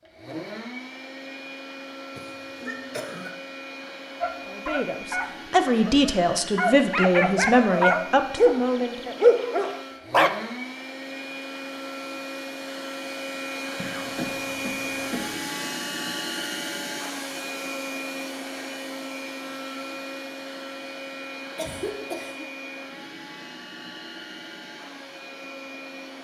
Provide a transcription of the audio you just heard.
Barbados. Every detail stood vividly in his memory up to the moment that...